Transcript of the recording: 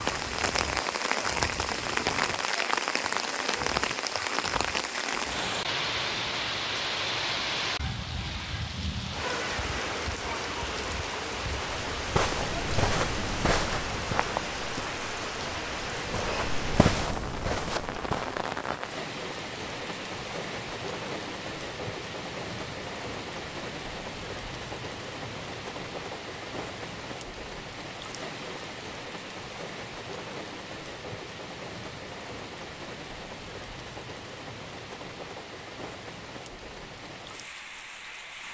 (no speech)